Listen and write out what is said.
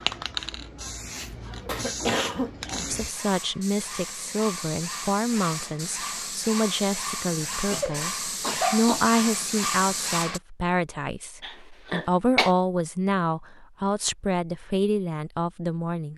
Types of such mystic silver and far mountains, so majestically purple, no eye has seen outside of paradise, and over all was now outspread the fairy land of the morning.